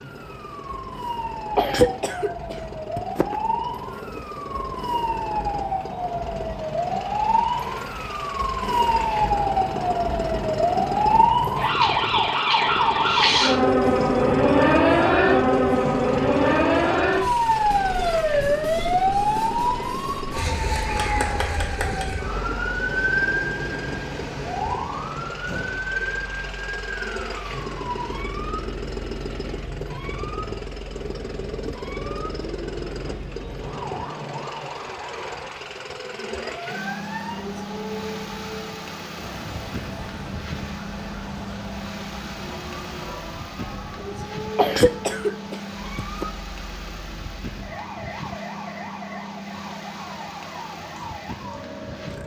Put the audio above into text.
(no speech)